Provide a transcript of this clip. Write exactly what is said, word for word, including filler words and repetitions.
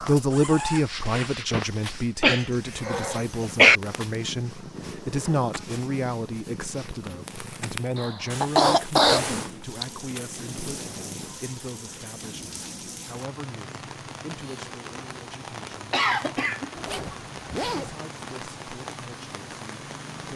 Though the liberty of private judgment be tendered to the disciples of the Reformation, it is not, in reality, accepted of, and men are generally compelled to acquiesce implicitly in those establishments, however new, into which their early education is. Besides this political